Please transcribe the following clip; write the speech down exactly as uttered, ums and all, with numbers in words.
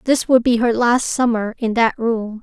This would be her last summer in that room.